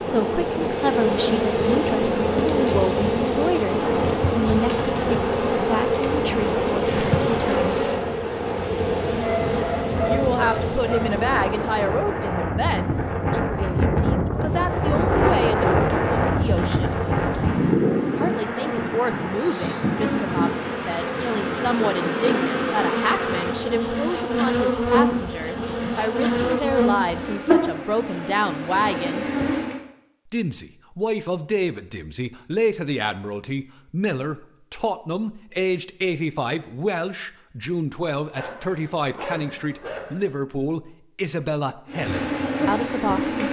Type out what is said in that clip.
So quick and clever was she that the new dress was neatly woven and embroidered, and the neck was safely put back in the retreat before the Prince returned. "You will have to put him in a bag and tie a rope to him then," Uncle William teased, "because that's the only way a duck can swim in the ocean." "Hardly think it's worth moving," Mr. Bobbsey said, feeling somewhat indignant that a hackman should impose upon his passengers by risking their lives in such a broken down wagon. "Dimsey, wife of David Dimsey, late of the Admiralty, Miller, Tottenham, aged 85, Welsh, June 12 at 35 Canning Street, Liverpool, Isabella Helen." Out of the box